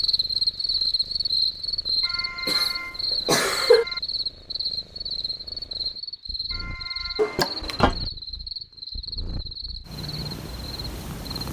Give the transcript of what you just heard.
(no speech)